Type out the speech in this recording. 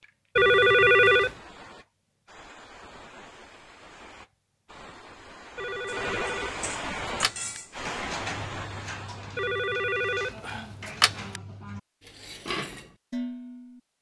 (no speech)